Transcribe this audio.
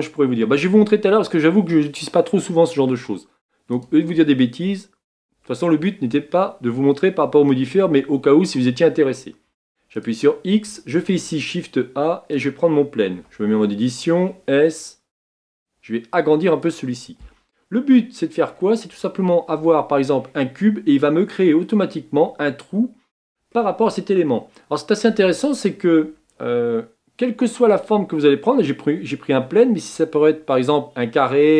je pourrais vous dire? Je vais vous montrer tout à l'heure, parce que j'avoue que je n'utilise pas trop souvent ce genre de choses. Donc, au lieu de vous dire des bêtises, de toute façon, le but n'était pas de vous montrer par rapport au modifieur, mais au cas où, si vous étiez intéressé. J'appuie sur X, je fais ici Shift A, et je vais prendre mon plane. Je me mets en mode édition, S, je vais agrandir un peu celui-ci. Le but, c'est de faire quoi? C'est tout simplement avoir, par exemple, un cube, et il va me créer automatiquement un trou par rapport à cet élément. Alors, c'est assez intéressant, c'est que, quelle que soit la forme que vous allez prendre, j'ai pris un plane, mais si ça pourrait être, par exemple, un carré,